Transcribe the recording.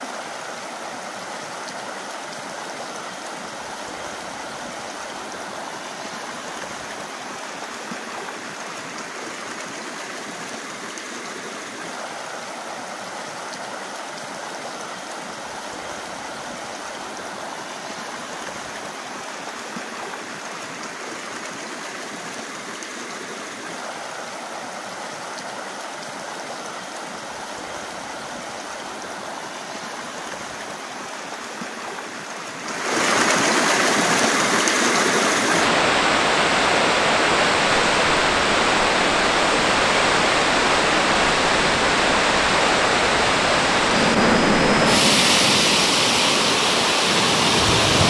(no speech)